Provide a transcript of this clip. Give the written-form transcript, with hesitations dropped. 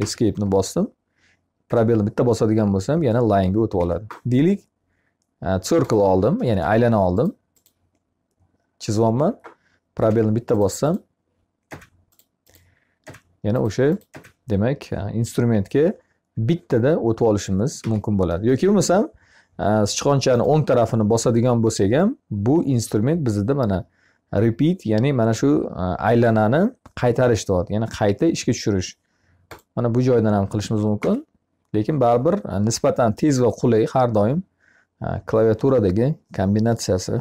escape ni bosdim. Probelni bitta bosadigan bo'lsam, yana line ga o'tib oladi. Deylik, circle oldim, ya'ni aylana oldim. Chizyapman. Probelni bitta bossam, yana o'sha demak, instrumentga bittada o'tib olishimiz mumkin bo'ladi. Yoki bo'lmasam, sichqonchani o'ng tarafini bosadigan bo'lsak ham, bu instrument bizda mana repeat, ya'ni mana shu aylanani qaytarish deyapti, ya'ni qayta ishga tushirish. Mana bu joydan ham qilishimiz mumkin, lekin baribir nisbatan tez va qulay har doim klaviaturadagi kombinatsiyasi